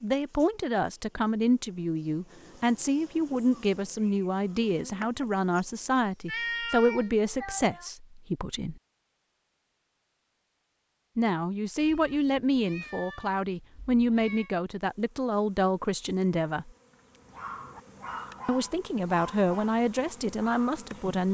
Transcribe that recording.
They appointed us to come and interview you, and see if you wouldn't give us some new ideas how to run our Society so it would be a success," he put in. "Now you see what you let me in for, Cloudy, when you made me go to that little old dull Christian Endeavour." "I was thinking about her when I addressed it, and I must have put her